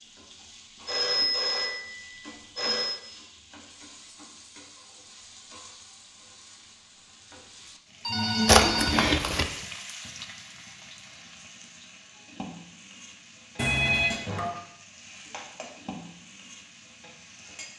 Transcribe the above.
(no speech)